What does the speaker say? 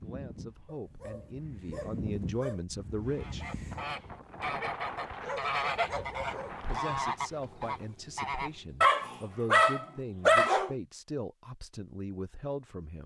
glance of hope and envy on the enjoyments of the rich. Possess itself by anticipation of those good things which fate still obstinately withheld from him.